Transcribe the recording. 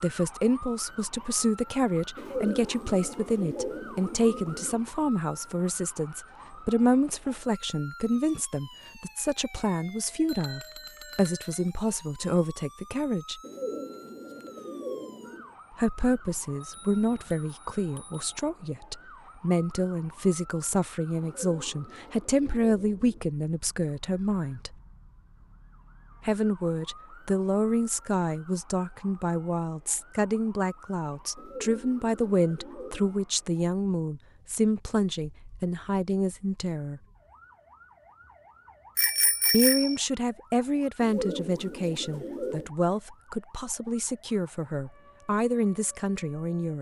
Their first impulse was to pursue the carriage and get you placed within it and taken to some farmhouse for assistance, but a moment's reflection convinced them that such a plan was futile, as it was impossible to overtake the carriage. Her purposes were not very clear or strong yet. Mental and physical suffering and exhaustion had temporarily weakened and obscured her mind. Heavenward, the lowering sky was darkened by wild, scudding black clouds, driven by the wind, through which the young moon seemed plunging and hiding as in terror. Miriam should have every advantage of education that wealth could possibly secure for her, either in this country or in Europe.